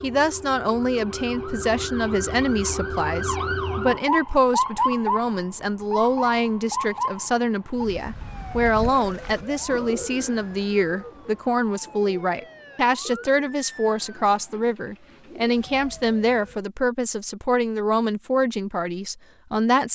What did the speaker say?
He thus not only obtained possession of his enemies' supplies, but interposed between the Romans and the low-lying district of southern Apulia, where alone, at this early season of the year, the corn was fully ripe. He detached a third of his force across the river, and encamped them there for the purpose of supporting the Roman foraging parties on that